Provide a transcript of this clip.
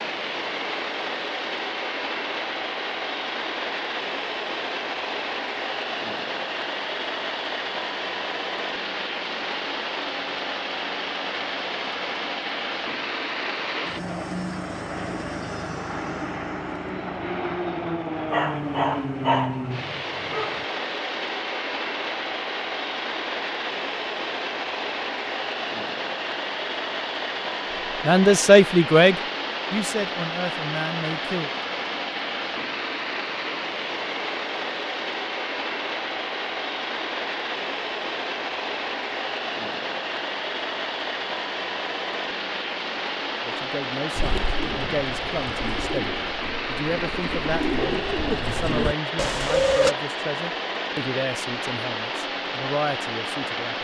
Land us safely, Greg. You said on Earth a man may kill. But you gave no sign. Your gaze clung to me steadily. Did you ever think of that, Greg? The sun arrangement and my share of this treasure? Fitted air suits and helmets, a variety of suitable applications.